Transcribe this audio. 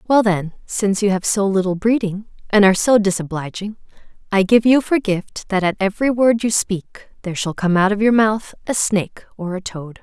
Well then, since you have so little breeding and are so disobliging, I give you for gift that at every word you speak there shall come out of your mouth a snake or a toad.